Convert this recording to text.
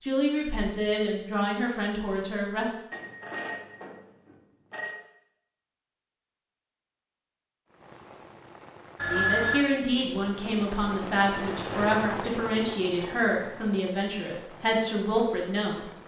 Julie repented, and drawing her friend towards her, that here indeed one came upon the fact which forever differentiated her from the adventuress. Had Sir Wilfrid known?